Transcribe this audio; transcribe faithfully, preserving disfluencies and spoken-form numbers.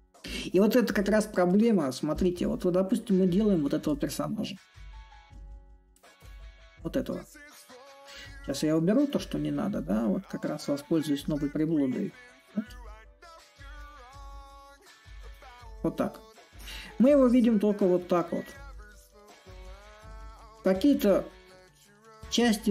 И вот это как раз проблема. Смотрите, вот, вот допустим, мы делаем вот этого персонажа. Вот этого. Сейчас я уберу то, что не надо, да, вот как раз воспользуюсь новой приблудой. Вот, вот так. Мы его видим только вот так вот. Какие-то части